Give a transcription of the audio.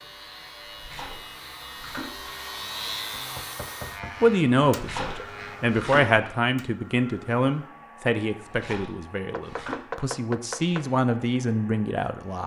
What do you know of the subject? And before I had time to begin to tell him, said he expected it was very little. Pussy would seize one of these and bring it out alive.